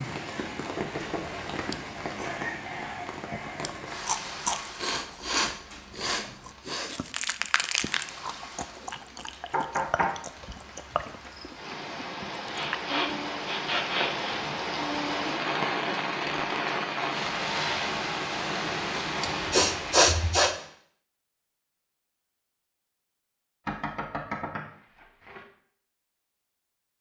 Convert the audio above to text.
(no speech)